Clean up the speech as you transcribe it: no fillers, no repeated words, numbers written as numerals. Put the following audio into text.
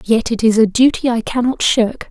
Yet it is a duty I cannot shirk.